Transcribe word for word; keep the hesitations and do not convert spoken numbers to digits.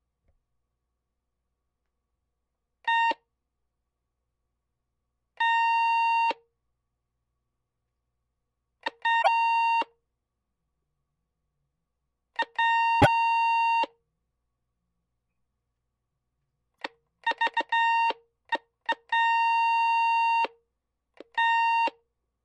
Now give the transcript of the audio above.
(no speech)